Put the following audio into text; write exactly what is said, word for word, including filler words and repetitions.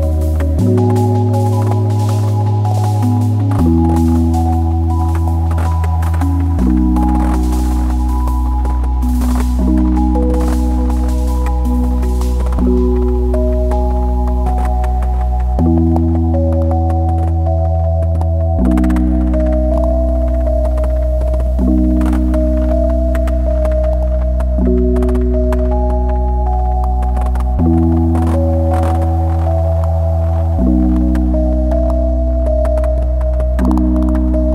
(no speech)